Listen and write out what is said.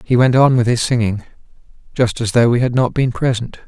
He went on with his singing, just as though we had not been present.